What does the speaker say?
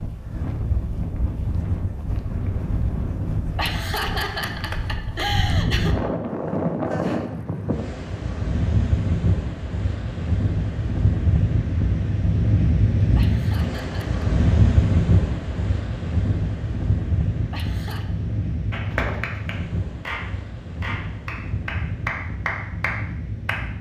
(no speech)